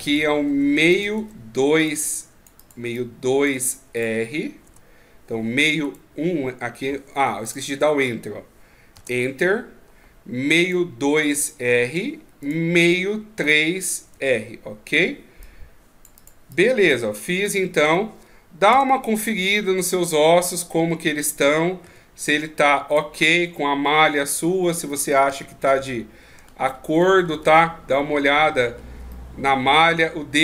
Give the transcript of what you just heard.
que é o meio 2R. Então, meio 1 aqui. Ah, eu esqueci de dar o Enter, ó. Enter, meio 2R, meio 3R, ok? Beleza, ó, fiz então. Dá uma conferida nos seus ossos, como que eles estão. Se ele tá ok com a malha sua, se você acha que tá de acordo, tá? Dá uma olhada na malha, o dedo